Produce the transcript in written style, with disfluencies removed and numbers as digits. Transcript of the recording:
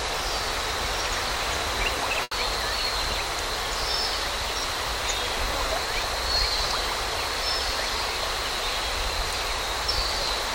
(no speech)